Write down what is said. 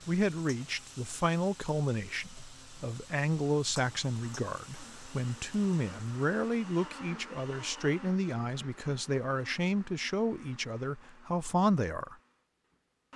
We had reached the final culmination of Anglo-Saxon regard, when two men rarely look each other straight in the eyes because they are ashamed to show each other how fond they are.